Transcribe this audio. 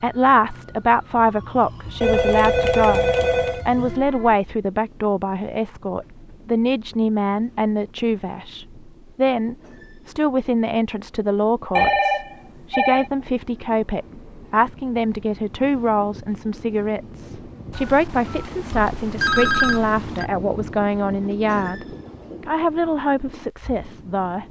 At last, about 5 o'clock, she was allowed to go, and was led away through the back door by her escort, the Nijni man and the Chuvas. Then, still within the entrance to the law courts, she gave them 50 kopek, asking them to get her 2 rolls and some cigarettes. She broke by fits and starts into screeching laughter at what was going on in the yard. "I have little hope of success, though,"